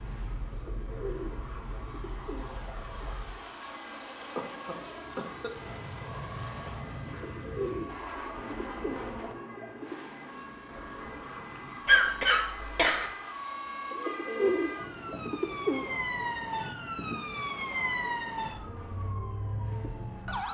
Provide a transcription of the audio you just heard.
(no speech)